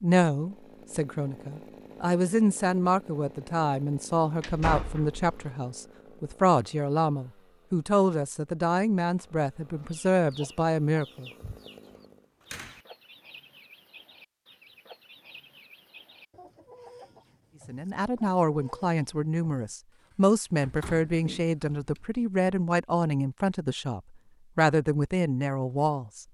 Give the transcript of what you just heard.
"No," said Kronika. "I was in San Marco at the time and saw her come out from the chapter house with Fra Girolamo, who told us that the dying man's breath had been preserved as by a miracle." And at an hour when clients were numerous, most men preferred being shaved under the pretty red and white awning in front of the shop, rather than within narrow walls.